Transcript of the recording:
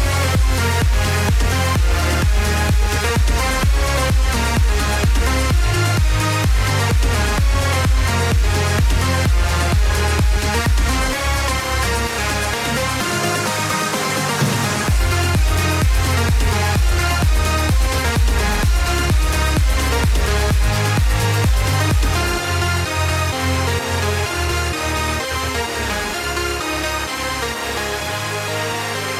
(no speech)